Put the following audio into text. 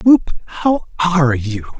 Whoop, how are you?